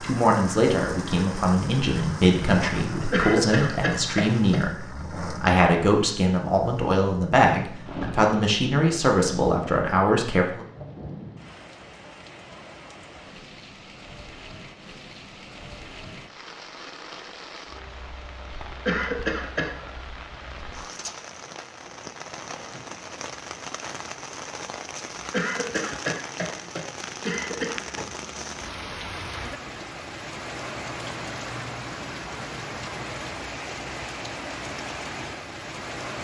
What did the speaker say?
2 mornings later, we came upon an Injun in mid-country with pulls in and stream near. I had a goat skin of almond oil in the bag and found the machinery serviceable after an hour's careful.